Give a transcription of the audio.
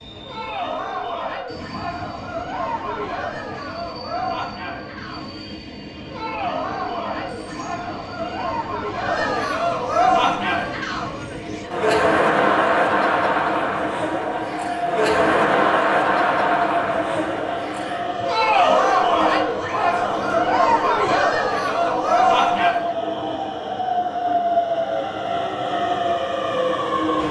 (no speech)